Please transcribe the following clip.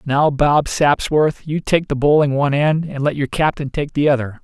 Now, Bob Sapsworth, you take the bowling one end and let your captain take the other.